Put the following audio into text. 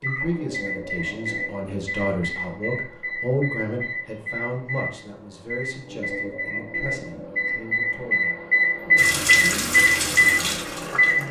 In previous meditations on his daughter's outlook, old Grammont had found much that was very suggestive in the precedent of Queen Victoria.